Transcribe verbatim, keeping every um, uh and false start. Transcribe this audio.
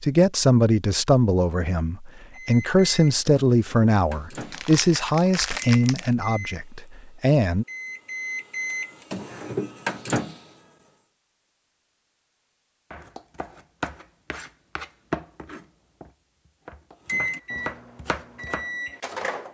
to get somebody to stumble over him and curse him steadily for an hour is his highest aim and object, and